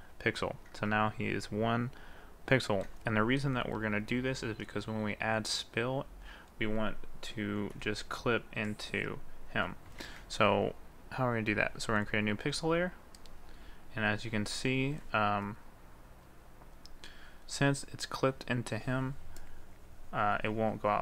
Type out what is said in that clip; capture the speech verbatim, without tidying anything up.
pixel. So now he is one pixel. And the reason that we're going to do this is because when we add spill, we want to just clip into him. So how are we going to do that? So we're going to create a new pixel layer. And as you can see, um, since it's clipped into him, uh, it won't go out.